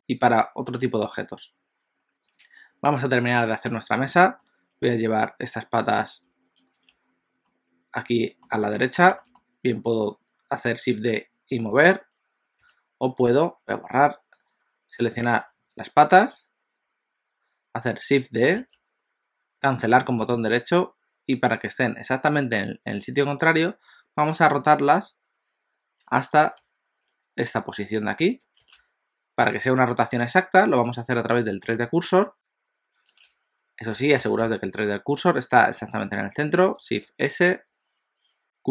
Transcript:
y para otro tipo de objetos. Vamos a terminar de hacer nuestra mesa. Voy a llevar estas patas aquí a la derecha. Bien, puedo hacer Shift D y mover. O puedo, voy a borrar, seleccionar las patas, hacer Shift D, cancelar con botón derecho y para que estén exactamente en el sitio contrario vamos a rotarlas hasta esta posición de aquí. Para que sea una rotación exacta lo vamos a hacer a través del 3D Cursor. Eso sí, aseguraos de que el 3D Cursor está exactamente en el centro. Shift S,